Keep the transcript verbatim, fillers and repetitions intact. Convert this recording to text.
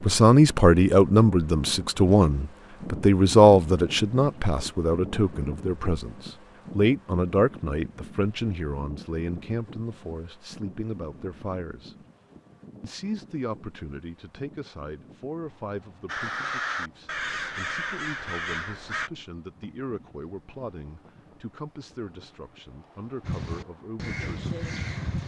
Wasani's party outnumbered them six to one, but they resolved that it should not pass without a token of their presence. Late on a dark night, the French and Hurons lay encamped in the forest, sleeping about their fires. They seized the opportunity to take aside four or five of the principal chiefs and secretly tell them his suspicion that the Iroquois were plotting to compass their destruction under cover of overtures.